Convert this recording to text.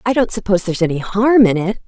I don't suppose there's any harm in it.